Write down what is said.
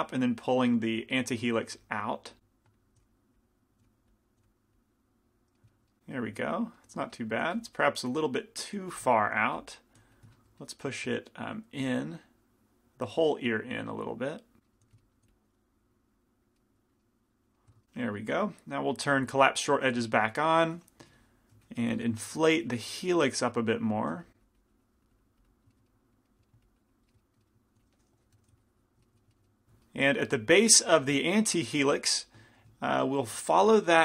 up and then pulling the antihelix out. There we go. It's not too bad. It's perhaps a little bit too far out. Let's push it in, the whole ear in a little bit. There we go. Now we'll turn collapse short edges back on and inflate the helix up a bit more. And at the base of the antihelix, we'll follow that